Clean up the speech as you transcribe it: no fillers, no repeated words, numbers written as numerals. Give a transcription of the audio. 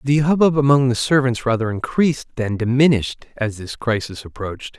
The hubbub among the servants rather increased than diminished as this crisis approached.